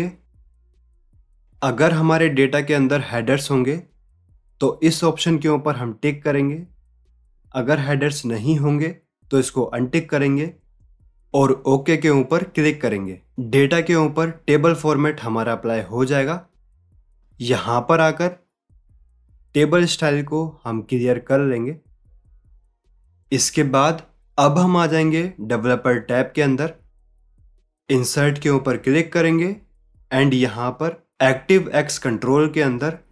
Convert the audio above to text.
अगर हमारे डेटा के अंदर हेडर्स होंगे तो इस ऑप्शन के ऊपर हम टिक करेंगे, अगर हेडर्स नहीं होंगे तो इसको अनटिक करेंगे और ओके के ऊपर क्लिक करेंगे। डेटा के ऊपर टेबल फॉर्मेट हमारा अप्लाई हो जाएगा। यहाँ पर आकर टेबल स्टाइल को हम क्लियर कर लेंगे। इसके बाद अब हम आ जाएंगे डेवलपर टैब के अंदर, इंसर्ट के ऊपर क्लिक करेंगे एंड यहाँ पर एक्टिव एक्स कंट्रोल के अंदर